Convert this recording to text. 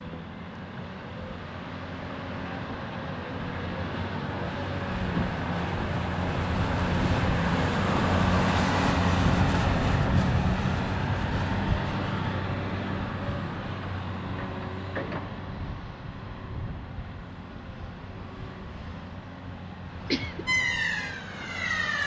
(no speech)